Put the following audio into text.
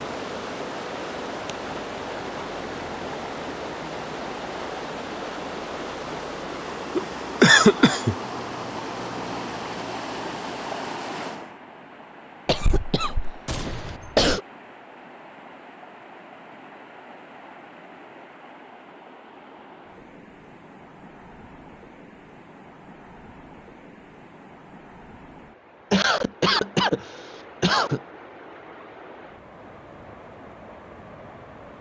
(no speech)